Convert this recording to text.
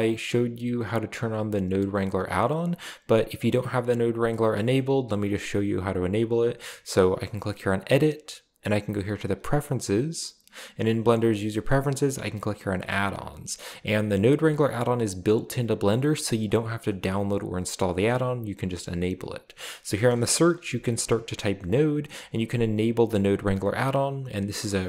I showed you how to turn on the Node Wrangler add-on, but if you don't have the Node Wrangler enabled, let me just show you how to enable it. So I can click here on Edit, and I can go here to the Preferences. And in Blender's User Preferences, I can click here on Add-ons. And the Node Wrangler add-on is built into Blender, so you don't have to download or install the add-on, you can just enable it. So here on the search, you can start to type Node, and you can enable the Node Wrangler add-on, and this is a